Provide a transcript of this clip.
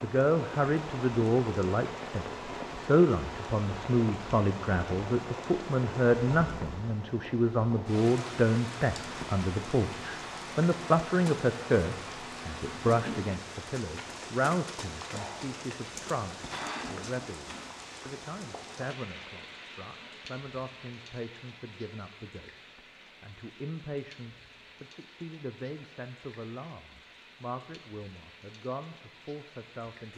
The girl hurried to the door with a light step, so light upon the smooth, solid gravel that the footman heard nothing until she was on the broad stone steps under the porch, when the fluttering of her skirt, as it brushed against the pillars, roused him from a species of trance or reverie. By the time 7 o'clock struck, Clemodovkin's patience had given up the ghost, and to impatience had succeeded a vague sense of alarm. Margaret Wilmot had gone to force herself into